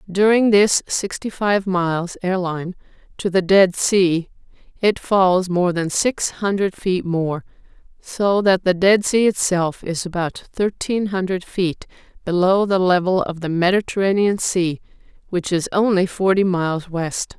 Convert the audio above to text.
During this 65 miles airline to the Dead Sea, it falls more than 600 feet more, so that the Dead Sea itself is about 1,300 feet below the level of the Mediterranean Sea, which is only 40 miles west.